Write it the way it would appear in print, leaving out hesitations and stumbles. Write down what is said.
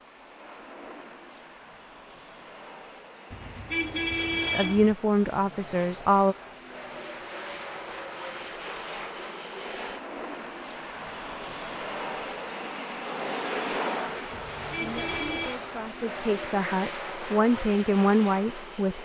Of uniformed officers, all in the 2 big frosted cakes are hearts, 1 pink and 1 white, with